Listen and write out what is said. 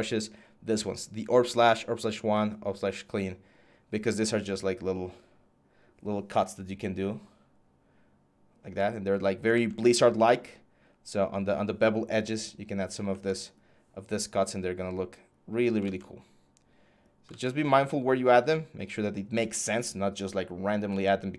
brushes. This one's the orb/1, orb/clean, because these are just like little cuts that you can do like that, and they're like very Blizzard-like. So on the bevel edges, you can add some of this cuts, and they're gonna look really cool. So just be mindful where you add them. Make sure that it makes sense, not just like randomly add them